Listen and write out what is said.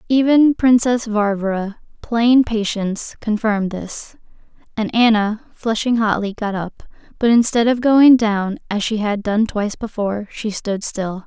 Even Princess Varvara, playing patience, confirmed this, and Anna, flushing hotly, got up, but instead of going down, as she had done twice before, she stood still.